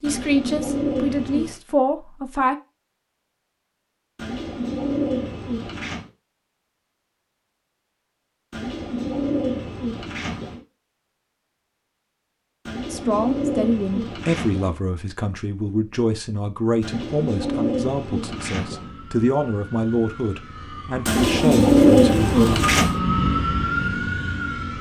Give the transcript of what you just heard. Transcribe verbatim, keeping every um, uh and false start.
These creatures breed at least four or five. Strong, steady wind. Every lover of his country will rejoice in our great and almost unexampled success, to the honour of my lordhood, and to the shame of those who